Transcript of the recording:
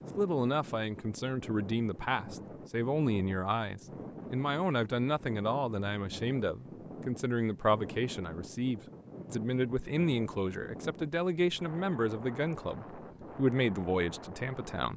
It's little enough I am concerned to redeem the past, save only in your eyes. In my own I've done nothing at all that I am ashamed of, considering the provocation I received. It's admitted within the enclosure, except a delegation of members of the gun club, who had made the voyage to Tampa Town.